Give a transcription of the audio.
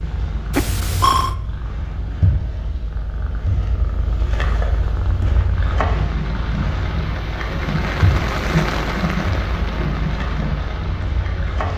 (no speech)